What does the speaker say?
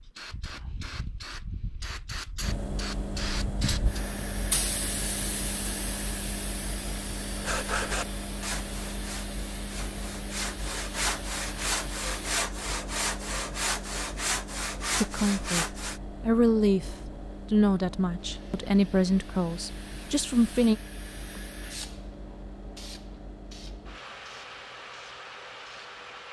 A comfort, a relief to know that much without any present cause, just from feeling.